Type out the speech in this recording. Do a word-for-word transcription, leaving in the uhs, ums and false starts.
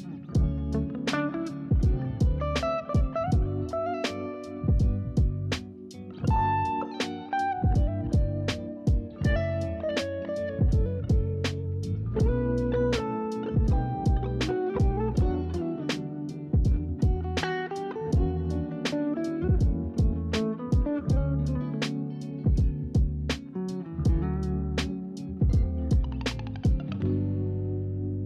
(no speech)